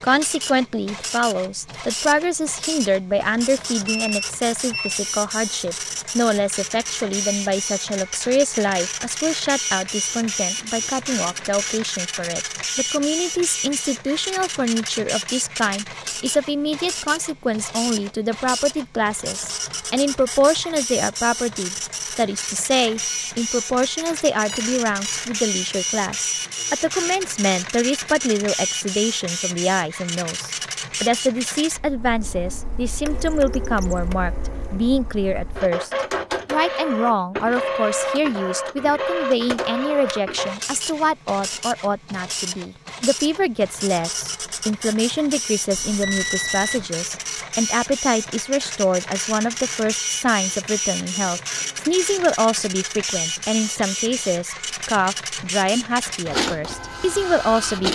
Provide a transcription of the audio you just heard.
Consequently, it follows that progress is hindered by underfeeding and excessive physical hardship, no less effectually than by such a luxurious life as will shut out discontent by cutting off the occasion for it. The community's institutional furniture of this kind is of immediate consequence only to the propertied classes, and in proportion as they are propertied, that is to say, in proportion as they are to be ranked with the leisure class. At the commencement, there is but little exudation from the eyes and nose, but as the disease advances, this symptom will become more marked, being clear at first. Right and wrong are of course here used without conveying any rejection as to what ought or ought not to be. The fever gets less, inflammation decreases in the mucous passages, and appetite is restored as one of the first signs of returning health. Sneezing will also be frequent, and in some cases, cough, dry and husky at first. Sneezing will also be